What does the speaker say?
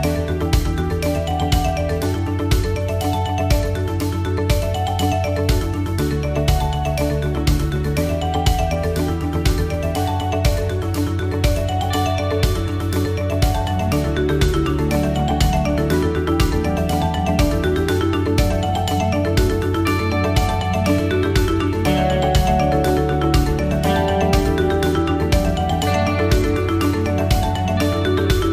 (no speech)